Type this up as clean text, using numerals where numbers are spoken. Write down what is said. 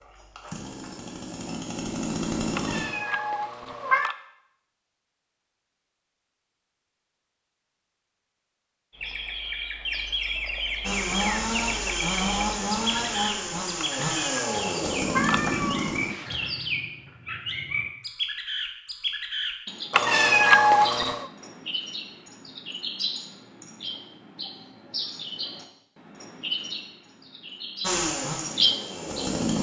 (no speech)